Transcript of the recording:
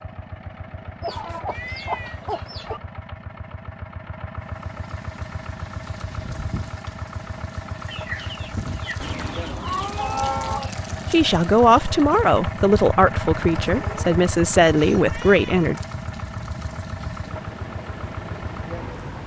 She shall go off tomorrow, the little artful creature, said Mrs. Sedley with great energy.